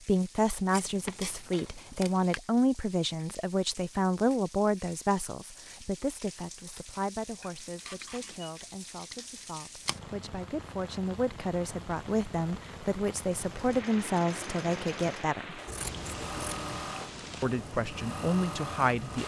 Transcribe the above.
Being thus masters of this fleet, they wanted only provisions, of which they found little aboard those vessels, but this defect was supplied by the horses which they killed and salted the salt, which by good fortune the woodcutters had brought with them, with which they supported themselves till they could get better. Question only to hide the